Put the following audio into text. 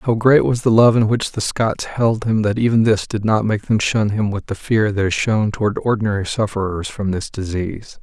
How great was the love in which the Scots held him, that even this did not make them shun him with the fear that is shown toward ordinary sufferers from this disease.